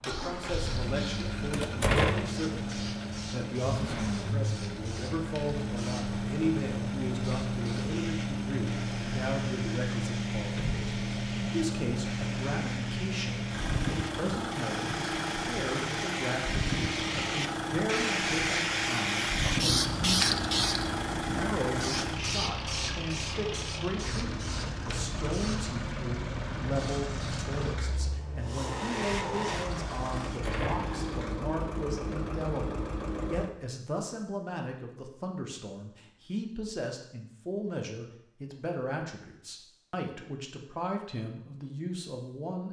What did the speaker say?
The process of election afforded American privilege that the office of the President will never fall or not any man who is not to any degree endowed with the requisite qualifications. In this case, a ratification of the present mode compared with the ratification of a very different moreover, shot and fixed great trees, the stones he threw level tourists, and when he laid his hands on the rocks, the mark was indelible. Yet, as thus emblematic of the thunderstorm, he possessed in full measure its better attributes, night which deprived him of the use of one